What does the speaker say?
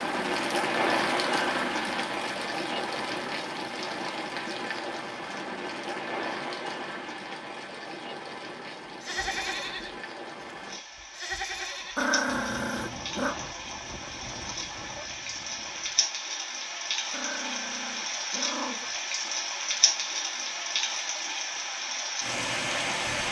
(no speech)